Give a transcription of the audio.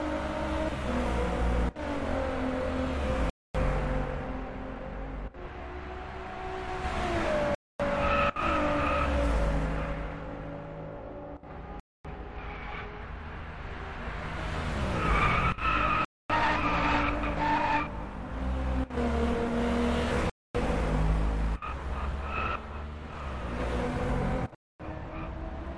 (no speech)